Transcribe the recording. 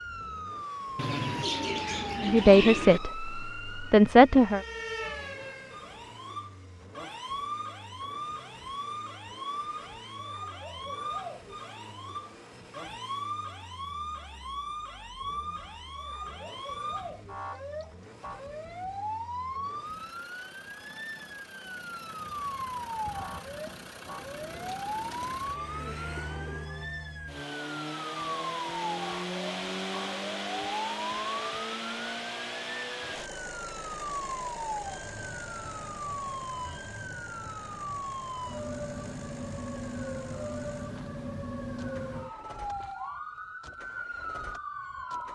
He bade her sit, then said to her,